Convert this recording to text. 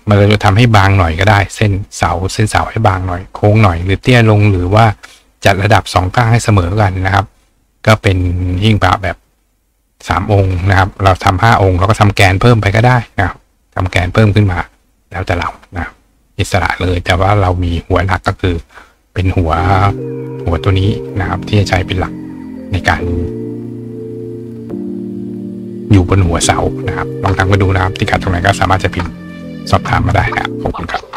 มันจะทำให้บางหน่อยก็ได้เส้นเสาให้บางหน่อยโค้งหน่อยหรือเตี้ยลงหรือว่าจัดระดับ2ข้างให้เสมอกันนะครับก็เป็นหิ้งพระแบบ3องค์นะครับเราทำ5องค์เราก็ทำแกนเพิ่มไปก็ได้นะครับทำแกนเพิ่มขึ้นมาแล้วแต่เรานะครับอิสระเลยแต่ว่าเรามีหัวหลักก็คือเป็นหัวตัวนี้นะครับที่จะใช้เป็นหลักในการอยู่บนหัวเสานะครับลองทำกันดูนะครับที่ขัดตรงไหนก็สามารถจะพิมพ์สอบถามมาได้นะครับขอบคุณครับ